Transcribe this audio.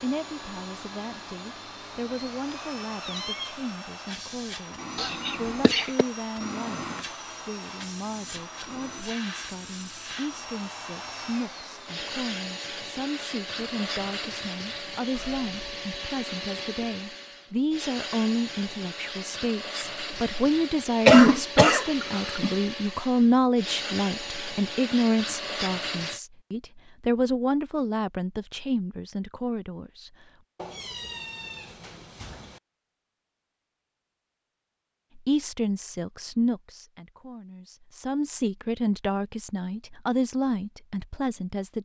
In every palace of that day there was a wonderful labyrinth of chambers and corridors, where luxury ran wild, wood and marble, carved wainscoting, Eastern silks, nooks and corners, some secret and dark as night, others light and pleasant as the day. These are only intellectual states, but when you desire to express them outwardly you call knowledge light and ignorance darkness. There was a wonderful labyrinth of chambers and corridors, Eastern silks, nooks and corners, some secret and dark as night, others light and pleasant as the